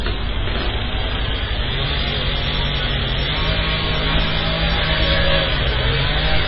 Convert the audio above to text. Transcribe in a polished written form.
(no speech)